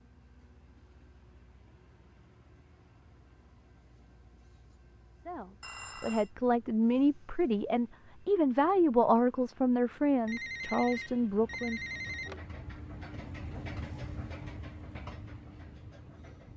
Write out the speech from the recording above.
Themselves, but had collected many pretty and even valuable articles from their friends, Charleston, Brooklyn.